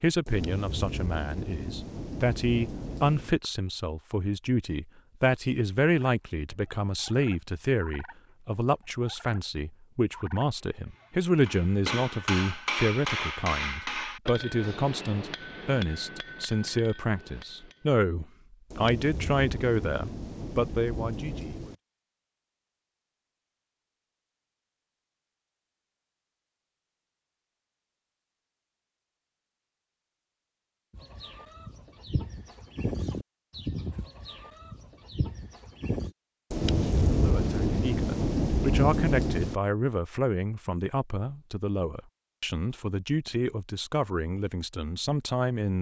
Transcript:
His opinion of such a man is, that he unfits himself for his duty, that he is very likely to become a slave to theory, a voluptuous fancy which would master him. His religion is not of the theoretical kind, but it is a constant, earnest, sincere practice. No, I did try to go there, but the Wajiji which are connected by a river flowing from the upper to the lower, for the duty of discovering Livingstone sometime in